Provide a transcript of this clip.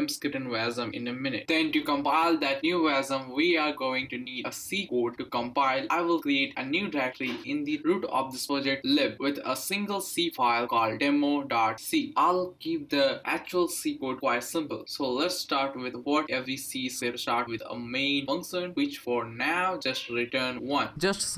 script and Wasm in a minute. Then to compile that new Wasm, we are going to need a C code to compile. I will create a new directory in the root of this project lib with a single C file called demo.c. I'll keep the actual C code quite simple. So let's start with what every C script start with a main function, which for now just return 1. Just